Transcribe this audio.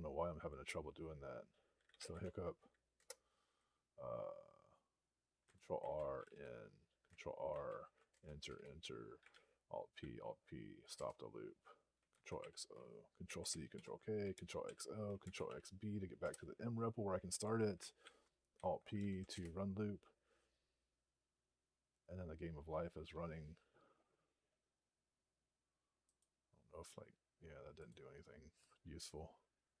I don't know why I'm having trouble doing that. So hiccup. Control R in, Control R, enter, Alt P, stop the loop. Control XO, Control C, Control K, Control XO, Control XB to get back to the M REPL where I can start it. Alt P to run loop. And then the game of life is running. I don't know if yeah, that didn't do anything useful.